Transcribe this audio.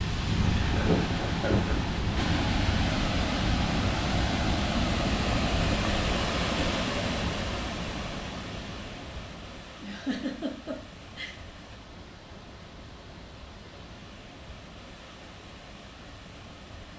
(no speech)